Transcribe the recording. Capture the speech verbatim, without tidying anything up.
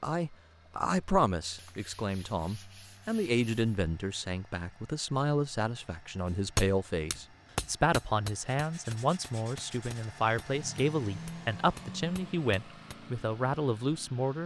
I... I promise, exclaimed Tom, and the aged inventor sank back with a smile of satisfaction on his pale face. Spat upon his hands, and once more, stooping in the fireplace, gave a leap, and up the chimney he went, with a rattle of loose mortar